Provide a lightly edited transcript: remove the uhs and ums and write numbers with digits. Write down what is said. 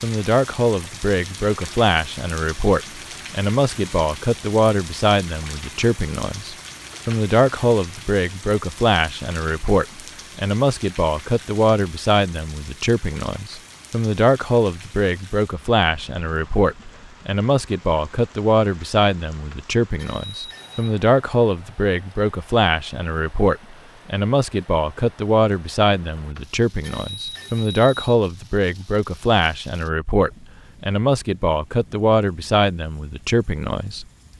From the dark hull of the brig broke a flash and a report, and a musket ball cut the water beside them with a chirping noise. From the dark hull of the brig broke a flash and a report, and a musket ball cut the water beside them with a chirping noise. From the dark hull of the brig broke a flash and a report, and a musket ball cut the water beside them with a chirping noise. From the dark hull of the brig broke a flash and a report, and a musket ball cut the water beside them with a chirping noise. From the dark hull of the brig broke a flash and a report, and a musket ball cut the water beside them with a chirping noise.